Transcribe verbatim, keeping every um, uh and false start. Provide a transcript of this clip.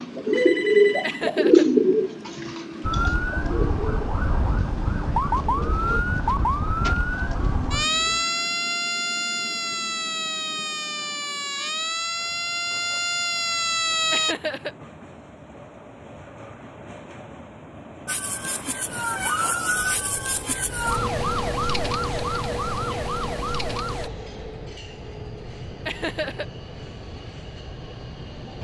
(no speech)